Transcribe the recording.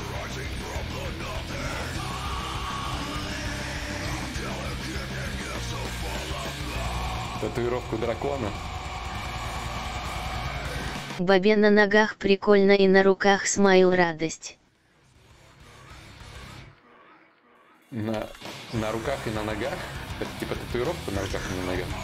Татуировку дракона. Бобе на ногах прикольно и на руках смайл радость. На руках и на ногах? Это типа татуировка на руках и на ногах?